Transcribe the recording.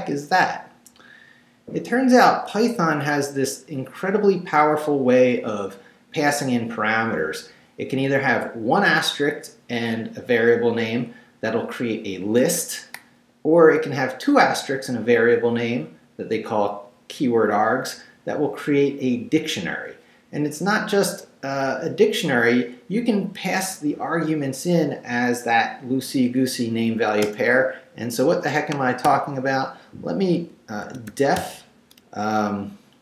is that? It turns out Python has this incredibly powerful way of passing in parameters. It can either have one asterisk and a variable name that'll create a list, or it can have two asterisks and a variable name that they call keyword args that will create a dictionary. And it's not just a dictionary, you can pass the arguments in as that loosey-goosey name-value pair. And so what the heck am I talking about? Let me def